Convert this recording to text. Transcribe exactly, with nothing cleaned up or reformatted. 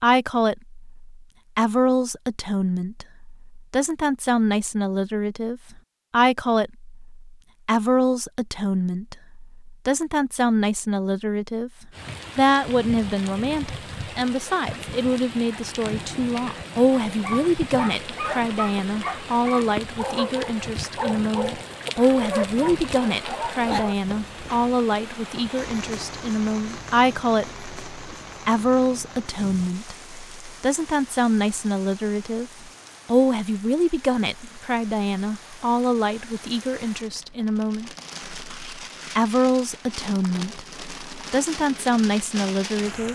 I call it Averil's Atonement. Doesn't that sound nice and alliterative? I call it Averil's Atonement. Doesn't that sound nice and alliterative? That wouldn't have been romantic. And besides, it would have made the story too long. Oh, have you really begun it? Cried Diana, all alight with eager interest in a moment. Oh, have you really begun it? Cried Diana, all alight with eager interest in a moment. I call it Averil's Atonement. Doesn't that sound nice and alliterative? Oh, have you really begun it? Cried Diana, all alight with eager interest in a moment. Averil's Atonement. Doesn't that sound nice and alliterative?